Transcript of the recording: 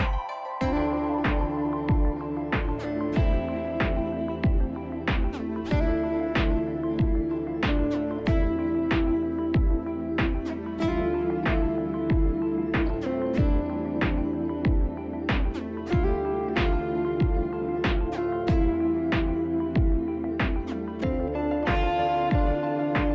(no speech)